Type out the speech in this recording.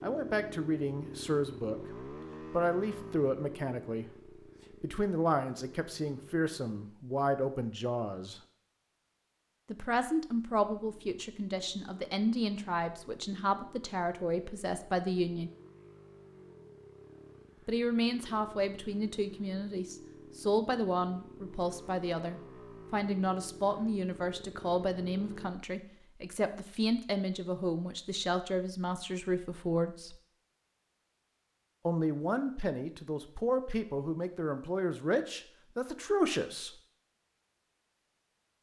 I went back to reading Sir's book, but I leafed through it mechanically. Between the lines, I kept seeing fearsome, wide-open jaws. The present and probable future condition of the Indian tribes which inhabit the territory possessed by the Union. But he remains halfway between the two communities, sold by the one, repulsed by the other, finding not a spot in the universe to call by the name of country, except the faint image of a home which the shelter of his master's roof affords. Only 1 penny to those poor people who make their employers rich? That's atrocious.